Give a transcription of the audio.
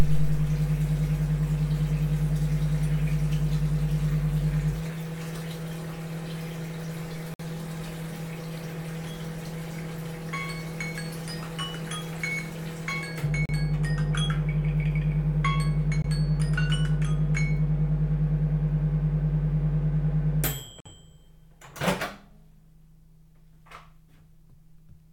(no speech)